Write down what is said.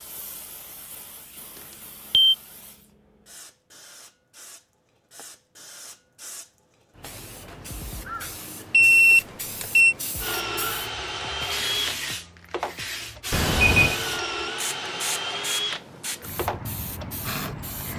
(no speech)